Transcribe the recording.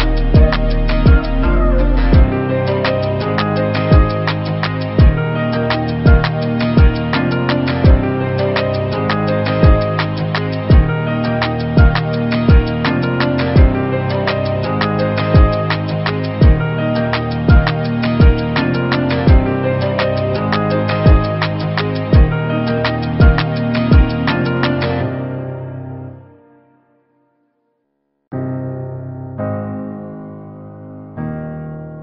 (no speech)